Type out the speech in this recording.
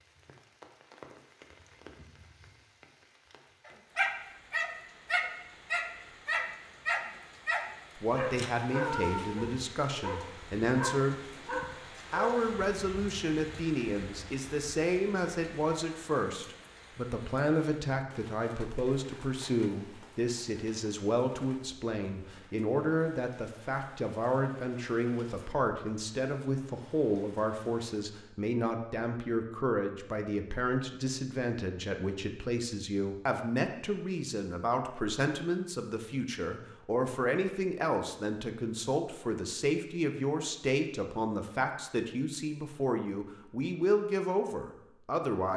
What they had maintained in the discussion, and answered, "Our resolution, Athenians, is the same as it was at first, but the plan of attack that I propose to pursue, this it is as well to explain, in order that the fact of our adventuring with a part instead of with the whole of our forces may not damp your courage by the apparent disadvantage at which it places you. Have met to reason about presentiments of the future, or for anything else than to consult for the safety of your state upon the facts that you see before you, we will give over. Otherwise,